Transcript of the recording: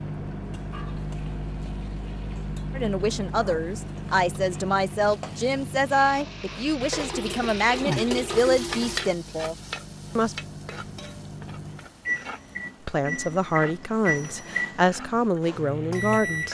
And wishing others. I says to myself, Jim, says I, if you wishes to become a magnet in this village, be sinful. Must plants of the hardy kinds, as commonly grown in gardens.